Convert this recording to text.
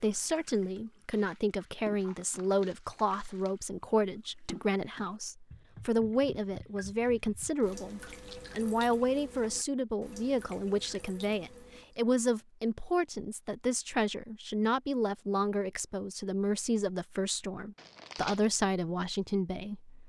They certainly could not think of carrying this load of cloth, ropes, and cordage to Granite House, for the weight of it was very considerable, and while waiting for a suitable vehicle in which to convey it, it was of importance that this treasure should not be left longer exposed to the mercies of the first storm, the other side of Washington Bay.